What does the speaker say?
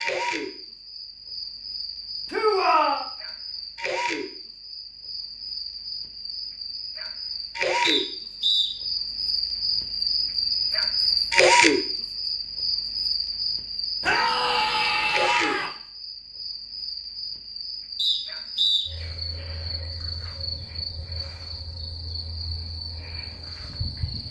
(no speech)